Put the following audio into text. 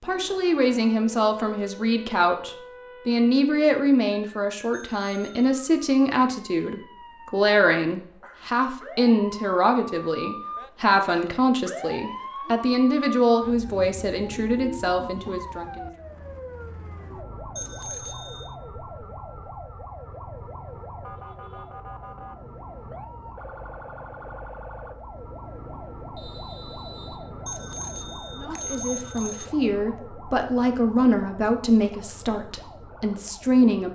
Partially raising himself from his reed couch, the inebriate remained for a short time in a sitting attitude, glaring, half interrogatively, half unconsciously, at the individual whose voice had intruded itself into his drunken... Not as if from fear, but like a runner about to make a start, and straining